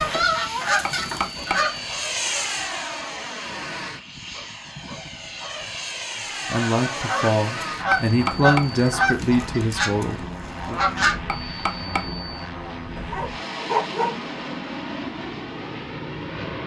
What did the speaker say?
Unlocked the fall, and he clung desperately to his hold.